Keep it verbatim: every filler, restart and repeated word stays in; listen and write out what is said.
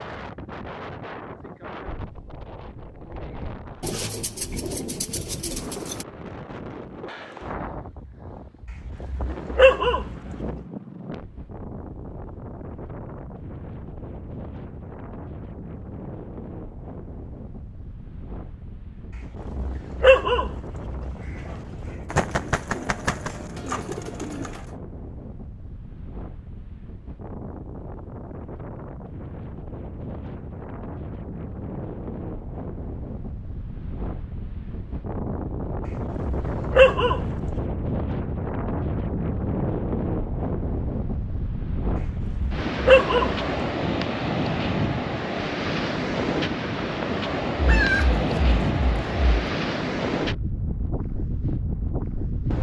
(no speech)